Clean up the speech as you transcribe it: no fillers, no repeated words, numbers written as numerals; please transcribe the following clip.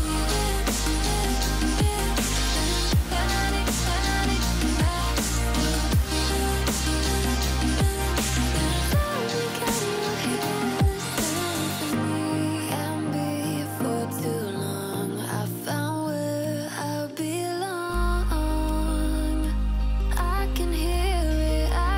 (no speech)